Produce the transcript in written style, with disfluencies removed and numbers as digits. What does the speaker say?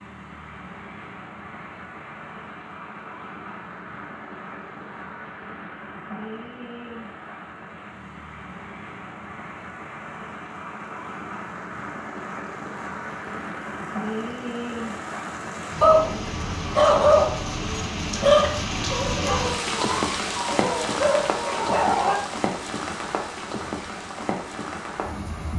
(no speech)